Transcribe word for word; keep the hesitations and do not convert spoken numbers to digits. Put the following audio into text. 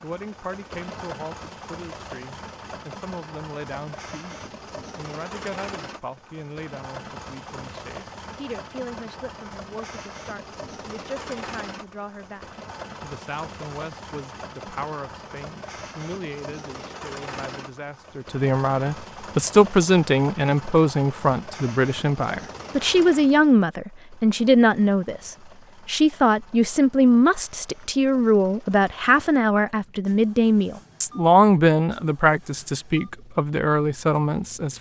The wedding party came to a halt at the foot of the tree, and some of them lay down to eat. When the rabbit got out of his palki and lay down with the sweets in the shade, Peter, feeling her slip from him, woke with a start, and was just in time to draw her back. To the south and west was the power of Spain, humiliated as still by the disaster to the Armada, but still presenting an imposing front to the British Empire. But she was a young mother, and she did not know this. She thought you simply must stick to your rule about half an hour after the midday meal. It's long been the practice to speak of the early settlements as